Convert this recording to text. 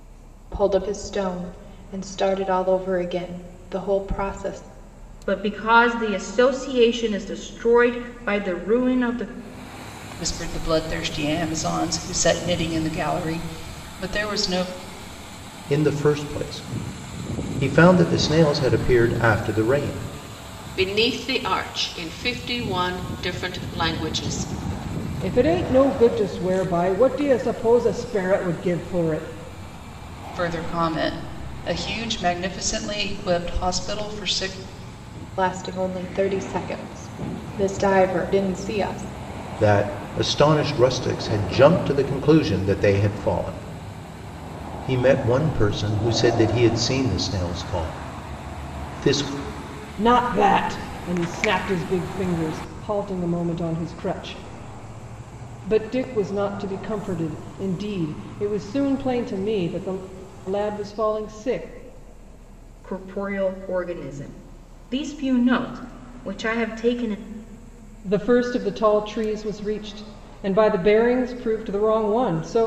pulled up his stone, and started all over again, the whole process. But because the association is destroyed by the ruin of the... whispered the bloodthirsty Amazons who sat knitting in the gallery, but there was no... in the first place. He found that the snails had appeared after the rain. Beneath the arch, in 51 different languages. If it ain't no good to swear by, what do you suppose a sparrow would give for it? Further comment. A huge, magnificently equipped hospital for sick... lasting only 30 seconds. This diver didn't see us. That astonished rustics had jumped to the conclusion that they had fallen. He met one person who said that he had seen the snails fall. This... not that! And he snapped his big fingers, halting a moment on his crutch. But Dick was not to be comforted. Indeed, it was soon plain to me that the lad was falling sick. Corporeal organism. These few notes, which I have taken in... The first of the tall trees was reached, and by the bearings proved the wrong one, so